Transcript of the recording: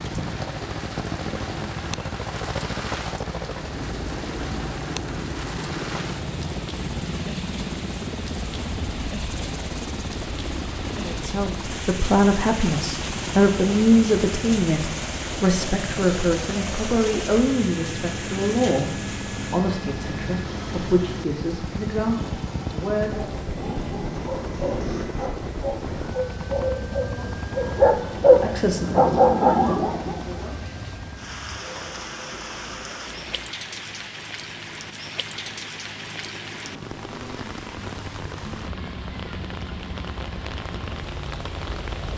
The plan of happiness, and of the means of attaining it, respect for a person, and probably only respect for the law, honesty, etc., of which he gives us an example. Where exercise.